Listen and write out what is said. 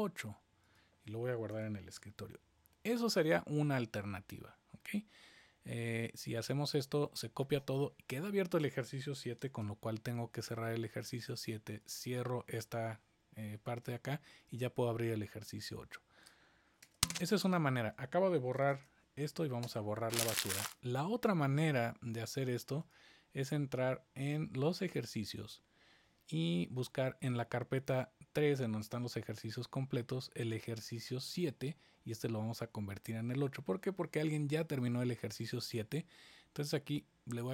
8 y lo voy a guardar en el escritorio. Eso sería una alternativa, ¿ok? Si hacemos esto, se copia todo y queda abierto el ejercicio 7, con lo cual tengo que cerrar el ejercicio 7, cierro esta parte de acá y ya puedo abrir el ejercicio 8. Esa es una manera. Acabo de borrar esto y vamos a borrar la basura. La otra manera de hacer esto es entrar en los ejercicios y buscar en la carpeta 3, en donde están los ejercicios completos, el ejercicio 7, y este lo vamos a convertir en el 8. ¿Por qué? Porque alguien ya terminó el ejercicio 7. Entonces aquí le voy a